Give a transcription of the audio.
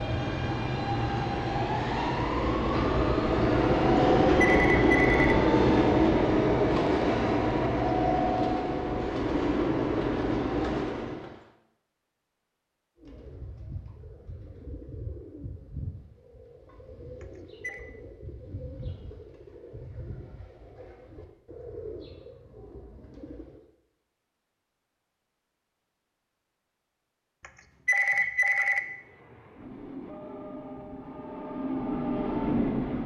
(no speech)